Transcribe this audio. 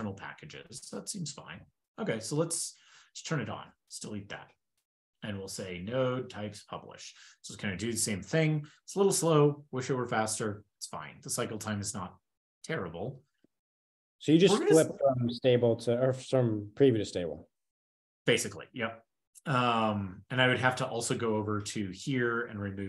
packages. That seems fine. Okay, so let's turn it on. Let's delete that. And we'll say node types publish. So it's going to do the same thing. It's a little slow. Wish it were faster. It's fine. The cycle time is not terrible. So you just flip from stable to, or from preview to stable. Basically, yep. And I would have to also go over to here and remove